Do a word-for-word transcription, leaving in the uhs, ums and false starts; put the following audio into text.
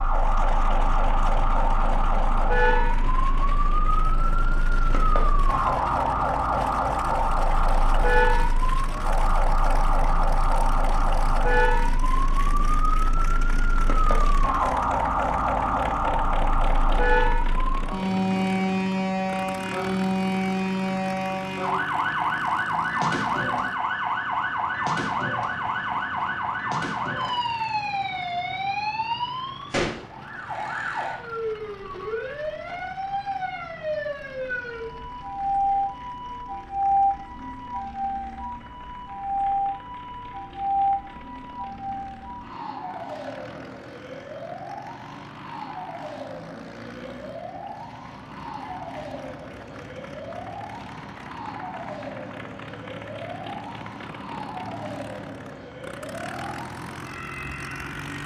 (no speech)